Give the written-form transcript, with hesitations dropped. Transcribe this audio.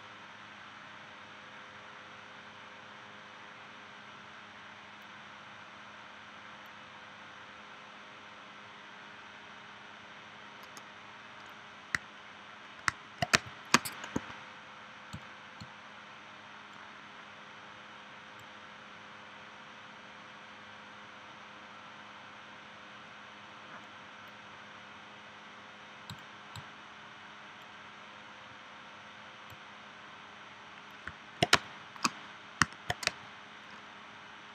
(no speech)